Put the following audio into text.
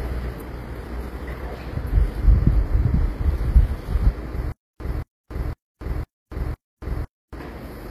(no speech)